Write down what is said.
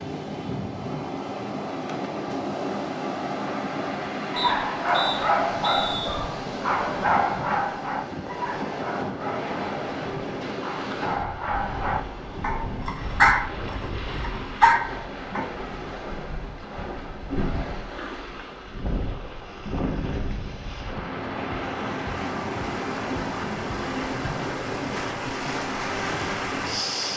(no speech)